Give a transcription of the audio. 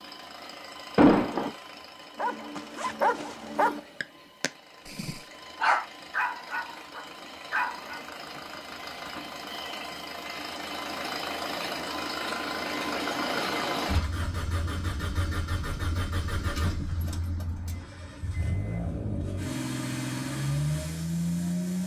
(no speech)